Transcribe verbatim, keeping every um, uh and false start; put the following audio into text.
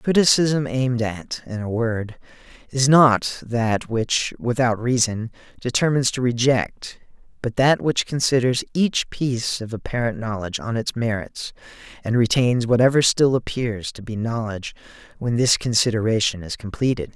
Criticism aimed at, in a word, is not that which, without reason, determines to reject, but that which considers each piece of apparent knowledge on its merits, and retains whatever still appears to be knowledge when this consideration is completed.